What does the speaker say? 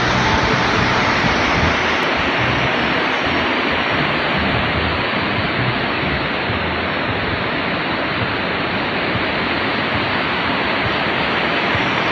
(no speech)